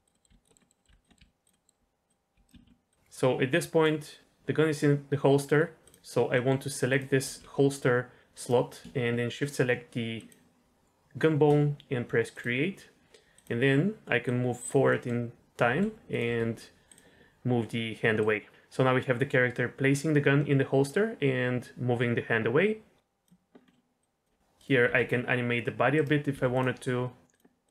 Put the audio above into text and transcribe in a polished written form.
So at this point, the gun is in the holster. So I want to select this holster slot and then shift select the gun bone and press create. And then I can move forward in time and move the hand away. So now we have the character placing the gun in the holster and moving the hand away. Here I can animate the body a bit if I wanted to.